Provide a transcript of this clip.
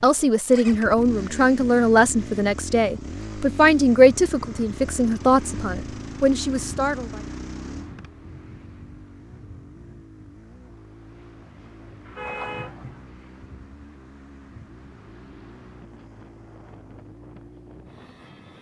Elsie was sitting in her own room trying to learn a lesson for the next day, but finding great difficulty in fixing her thoughts upon it, when she was startled by